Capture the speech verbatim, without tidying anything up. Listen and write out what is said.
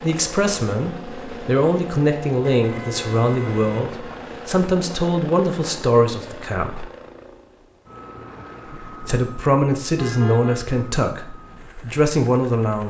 The expressmen, their only connecting link with the surrounding world, sometimes told wonderful stories of the camp, said a prominent citizen known as Kentuck, addressing one of the loungers.